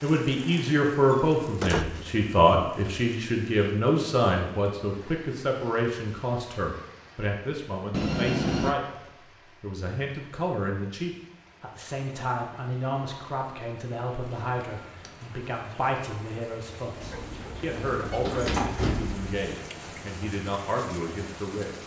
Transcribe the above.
It would be easier for both of them, she thought, if she should give no sign of what so quick a separation cost her. But at this moment the face had brightened. There was a hint of color in the cheek. At the same time, an enormous crab came to the help of the Hydra and began biting the hero's foot. He had heard already that she was engaged, and he did not argue against her wish.